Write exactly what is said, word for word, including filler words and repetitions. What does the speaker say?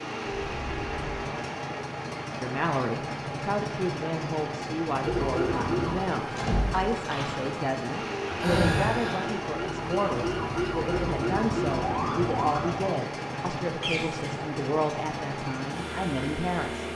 Mallory, how did you then hold C Y four now? Ice, I say, doesn't. It is rather lucky for us mortals, for if it had done so, we would all be dead. After the cable system the world at that time, I met in Paris.